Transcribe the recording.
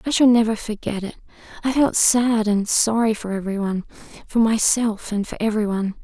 I shall never forget it. I felt sad and sorry for everyone, for myself and for everyone.